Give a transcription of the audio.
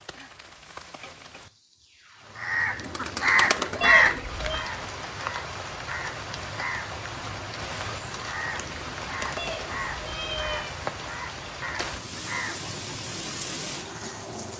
(no speech)